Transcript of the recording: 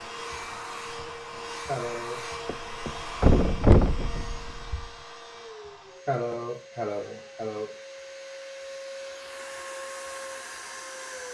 Hello.